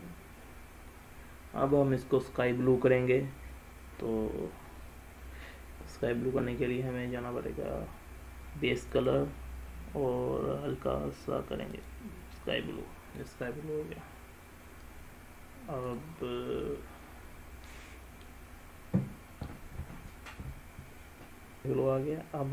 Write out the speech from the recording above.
अब हम इसको स्काई ब्लू करेंगे। तो स्काई ब्लू करने के लिए हमें जाना पड़ेगा बेस कलर और हल्का सा करेंगे स्काई ब्लू। स्काई ब्लू हो गया। अब ब्लू आ गया। अब